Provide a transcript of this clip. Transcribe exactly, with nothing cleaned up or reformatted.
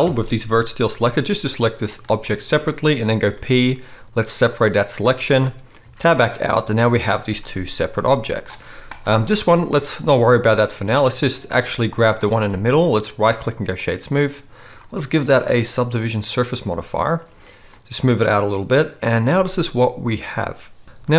With these verts still selected, just to select this object separately and then go P. Let's separate that selection, tab back out, and now we have these two separate objects. Um, this one, let's not worry about that for now. Let's just actually grab the one in the middle. Let's right click and go Shade Smooth. Let's give that a subdivision surface modifier to smooth it out a little bit. And now this is what we have. Now